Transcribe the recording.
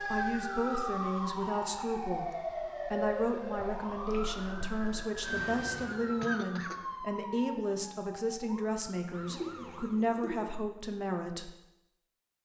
I used both their names without scruple, and I wrote my recommendation in terms which the best of living women and the ablest of existing dressmakers could never have hoped to merit.